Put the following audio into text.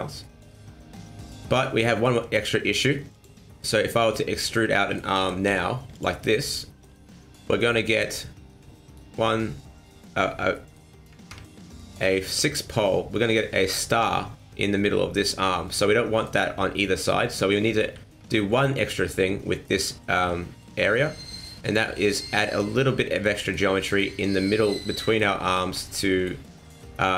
But we have one extra issue. So if I were to extrude out an arm now, like this, we're going to get a 6-pole. We're going to get a star in the middle of this arm. So we don't want that on either side. So we need to do one extra thing with this area. And that is add a little bit of extra geometry in the middle between our arms to